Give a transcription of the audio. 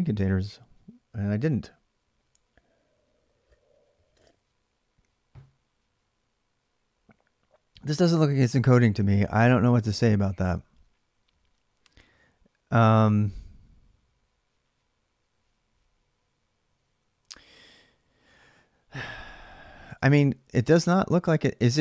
containers, and I didn't. This doesn't look like it's encoding to me. I don't know what to say about that. I mean, it does not look like it. Is it?